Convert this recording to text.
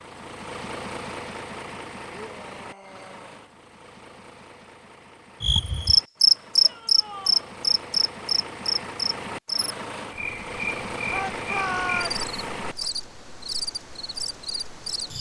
(no speech)